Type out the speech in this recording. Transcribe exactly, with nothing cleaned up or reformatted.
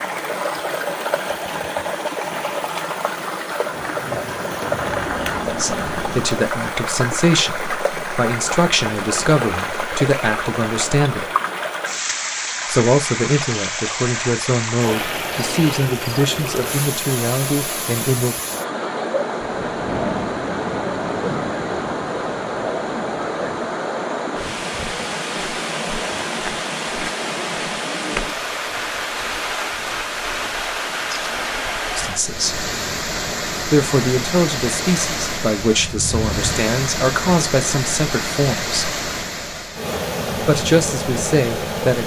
Into the act of sensation, by instruction or discovery, to the act of understanding. So also the intellect, according to its own mode, perceives in the conditions of immateriality and immobility. Therefore the intelligible species, by which the soul understands, are caused by some separate forms. But just as we say that a